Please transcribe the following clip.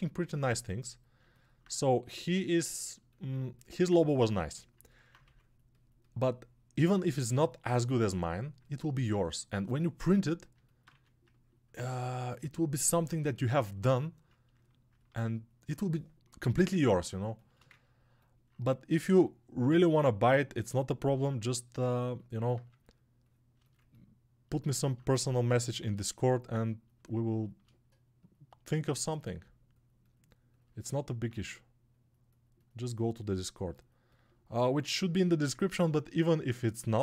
pretty nice things. So his Lobo was nice. But even if it's not as good as mine, it will be yours. And when you print it, it will be something that you have done, and it will be completely yours, you know. But if you really want to buy it, it's not a problem. Just, you know, put me some personal message in Discord and we will think of something. It's not a big issue. Just go to the Discord, which should be in the description, but even if it's not,